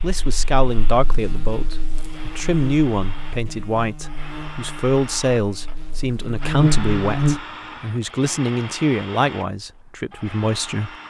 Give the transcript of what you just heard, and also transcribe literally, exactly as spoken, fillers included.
Bliss was scowling darkly at the boat, a trim new one, painted white, whose furled sails seemed unaccountably wet, and whose glistening interior likewise dripped with moisture.